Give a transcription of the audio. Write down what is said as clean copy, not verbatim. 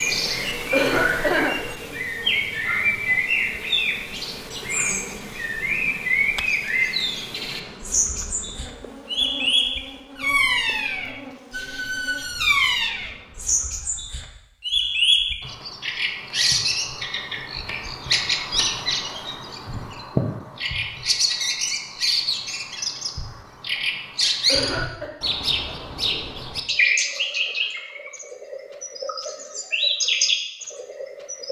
(no speech)